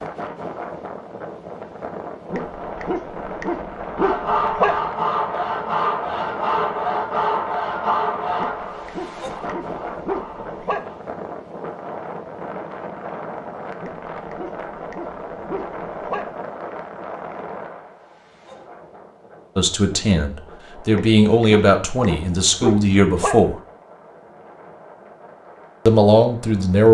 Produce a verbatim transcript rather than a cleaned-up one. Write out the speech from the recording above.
To attend, there being only about twenty in the school the year before. Them along through the narrow